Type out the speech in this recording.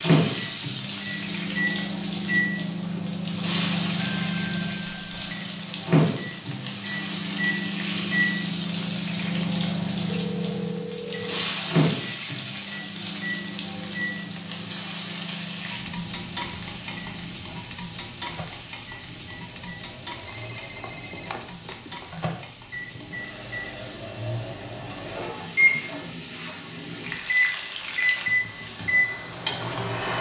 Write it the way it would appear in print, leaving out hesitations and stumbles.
(no speech)